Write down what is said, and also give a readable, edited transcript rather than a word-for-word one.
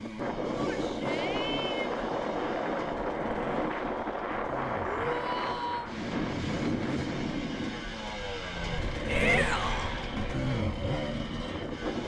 (no speech)